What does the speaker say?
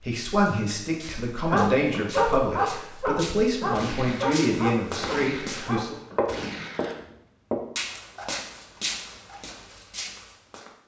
He swung his stick to the common danger of the public, but the policeman pointed Judy at the end of the street, who